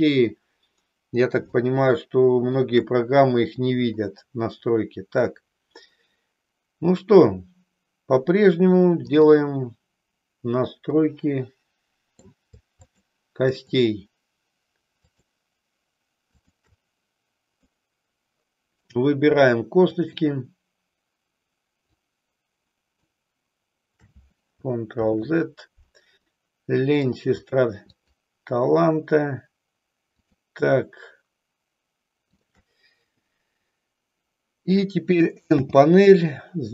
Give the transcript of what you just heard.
окей. Я так понимаю, что многие программы их не видят, настройки. Так. Ну что, по-прежнему делаем настройки костей. Выбираем косточки. Ctrl-Z. Лень, сестра таланта. Так. И теперь N-панель.